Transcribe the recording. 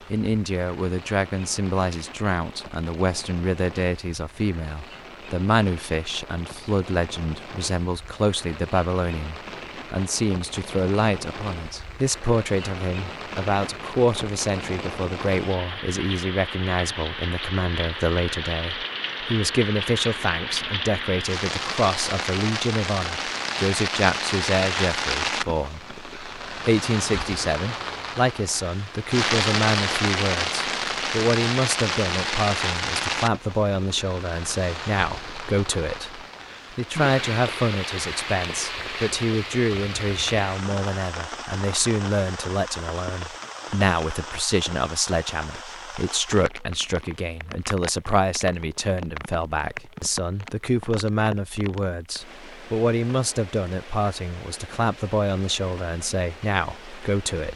In India, where the dragon symbolizes drought and the Western river deities are female, the Manu fish and flood legend resembles closely the Babylonian and seems to throw light upon it. This portrait of him, about a quarter of a century before the Great War, is easily recognizable in the commander of the later day. He was given official thanks and decorated with the Cross of the Legion of Honor, Joseph Jacques Césaire Geoffroy, born 1867. Like his son, the Cooper was a man of few words, but what he must have done at parting was to clap the boy on the shoulder and say, "Now, go to it." They tried to have fun at his expense, but he withdrew into his shell more than ever, and they soon learned to let him alone. Now, with the precision of a sledgehammer, it struck and struck again, until the surprised enemy turned and fell back. His son, the Cooper was a man of few words, but what he must have done at parting was to clap the boy on the shoulder and say, "Now, go to it."